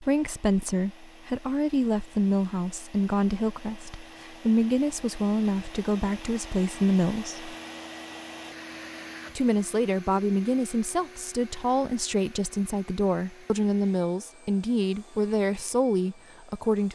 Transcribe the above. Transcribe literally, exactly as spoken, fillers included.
Frank Spencer had already left the mill house and gone to Hillcrest, and McGinnis was well enough to go back to his place in the mills. Two minutes later, Bobby McGinnis himself stood tall and straight just inside the door. Children in the mills, indeed, were there solely, according to